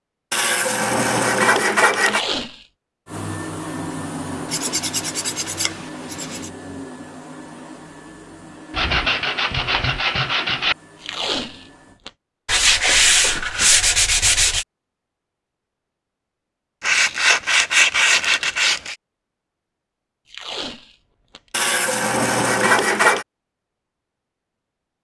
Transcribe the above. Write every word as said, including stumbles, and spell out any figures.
(no speech)